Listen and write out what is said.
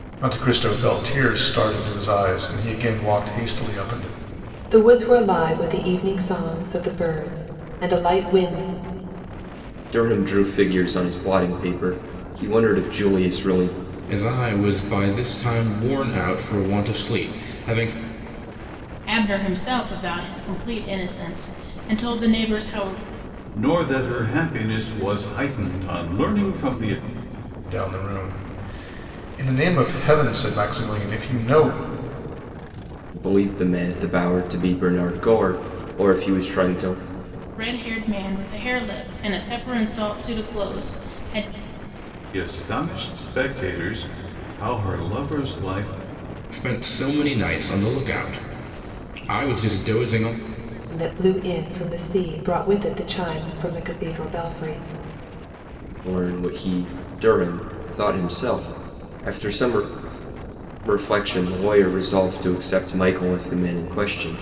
Monte Cristo felt tears start into his eyes, and he again walked hastily up and down. The woods were alive with the evening songs of the birds, and a light wind. Durham drew figures on his blotting paper. He wondered if Julius really... As I was by this time worn out for want of sleep, having... Abner himself avowed his complete innocence, and told the neighbors how... Nor that her happiness was heightened on learning from the... Down the room. In the name of heaven, said Maximilian, if you know... Believed the man at the bower to be Bernard Gore, or if he was trying to... Red-haired man with a hair lip and a pepper and salt suit of clothes had... He astonished spectators how her lover's life... Spent so many nights on the lookout. I was just dozing on... That blew in from the sea brought with it the chimes from the cathedral belfry. Learn what he, Durham, thought himself. After some reflection, the lawyer resolved to accept Michael as the man in question.